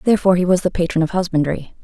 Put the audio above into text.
Therefore he was the patron of husbandry.